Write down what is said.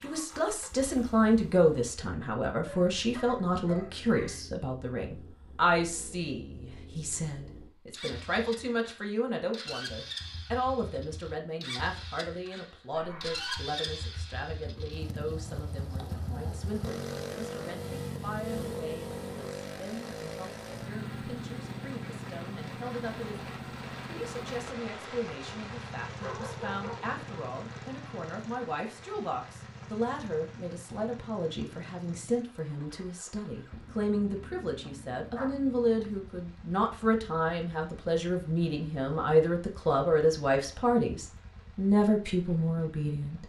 She was less disinclined to go this time, however, for she felt not a little curious about the ring. "I see," he said. "It's been a trifle too much for you, and I don't wonder." At all of them, Mr. Redmayne laughed heartily and applauded their cleverness extravagantly, though some of them were quite swindling. Mr. Redmayne fired away then felt pictures free of the stone and held it up in his hand. "Can you suggest any explanation of the fact that it was found, after all, in a corner of my wife's jewel box?" The latter made a slight apology for having sent for him to his study, claiming the privilege, he said, of an invalid who could not for a time have the pleasure of meeting him either at the club or at his wife's parties. Never pupil more obedient.